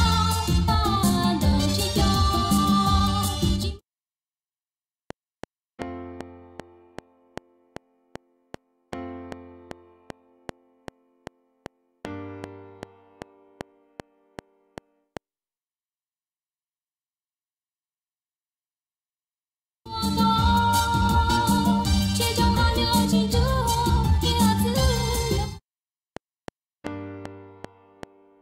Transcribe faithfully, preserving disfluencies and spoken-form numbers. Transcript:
(no speech)